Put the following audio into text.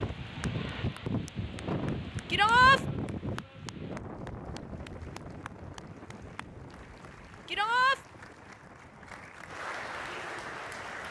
Get off! Get off!